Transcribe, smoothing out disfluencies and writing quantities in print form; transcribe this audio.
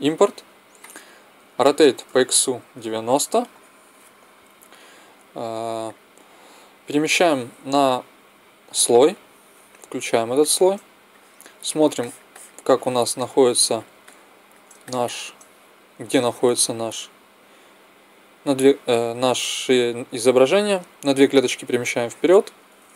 импорт. Rotate по X 90. Перемещаем на слой. Включаем этот слой. Смотрим, как у нас находится наше изображение. На 2 клеточки перемещаем вперед.